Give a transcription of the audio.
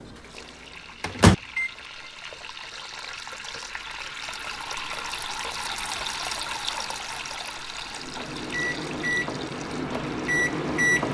(no speech)